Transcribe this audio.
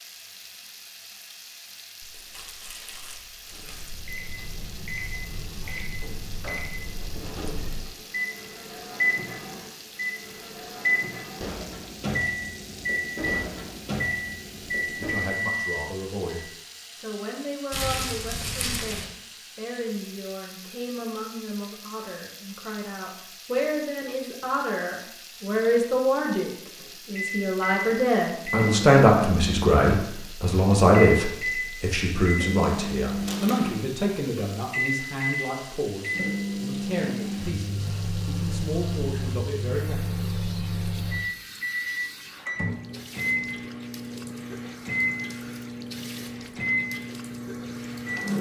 So when they were on the western bank, Arinbjorn came among them of Otter and cried out, "Where then is Otter? Where is the War Duke? Is he alive or dead?" "I will stand up to Mrs. Grey as long as I live, if she proves right here." The monkey had taken the donut in his hand-like paws and tearing it to pieces, eating small portions of it very happily.